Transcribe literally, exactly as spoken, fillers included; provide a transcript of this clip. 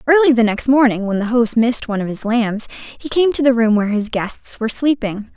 Early the next morning, when the host missed one of his lambs, he came to the room where his guests were sleeping.